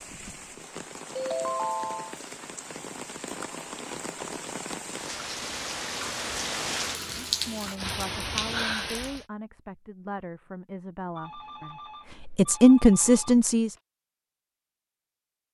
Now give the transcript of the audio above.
Morning brought the following very unexpected letter from Isabella. Its inconsistencies